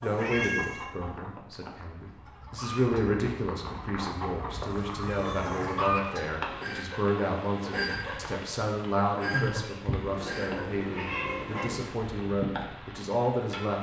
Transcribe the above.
No, wait a minute, Brogan, said Kennedy. This is really a ridiculous caprice of yours, to wish to know about an old love-affair which has burned out months ago, stepped sounding loud and crisp upon the rough stone paving of a disappointing road, which is all that is left